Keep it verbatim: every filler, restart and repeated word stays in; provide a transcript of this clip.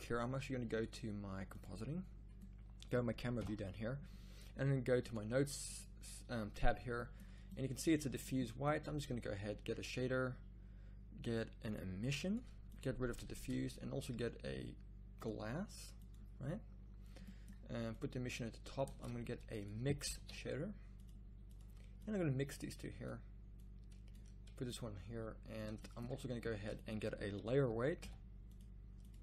here, I'm actually going to go to my compositing, go to my camera view down here, and then go to my notes um, tab here, and you can see it's a diffuse white. I'm just going to go ahead, get a shader, get an emission, get rid of the diffuse, and also get a glass, right? And put the emission at the top. I'm going to get a mix shader, and I'm going to mix these two here. Put this one here, and I'm also going to go ahead and get a layer weight.